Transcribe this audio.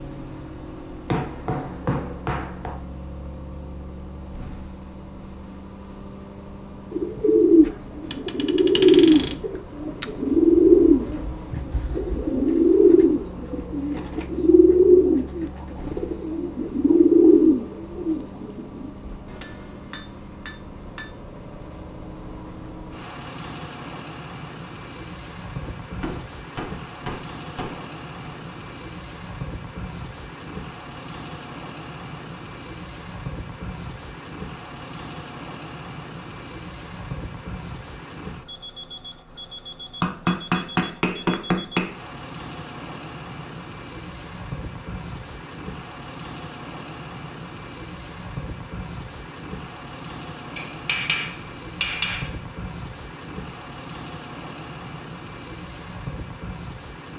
(no speech)